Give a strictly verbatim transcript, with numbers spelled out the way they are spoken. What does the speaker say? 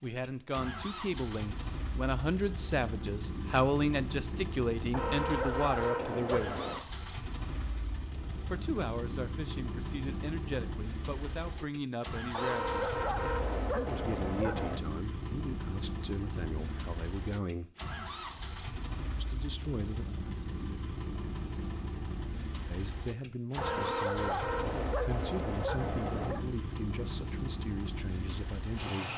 We hadn't gone two cable lengths when a hundred savages, howling and gesticulating, entered the water up to their waists. For two hours our fishing proceeded energetically, but without bringing up any rarities. It was getting near tea time. We asked Sir Nathaniel how they were going. Just to destroy the... There had been monsters on Earth, and certainly some people had believed in just such mysterious changes of identity.